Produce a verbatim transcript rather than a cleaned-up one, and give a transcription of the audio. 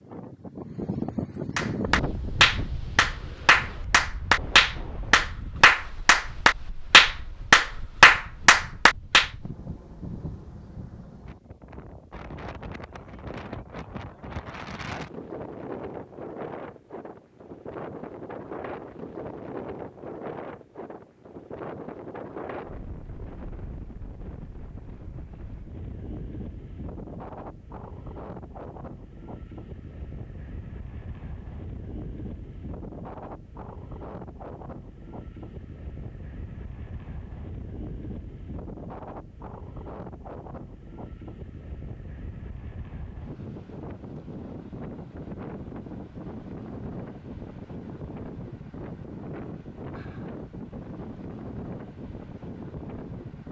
(no speech)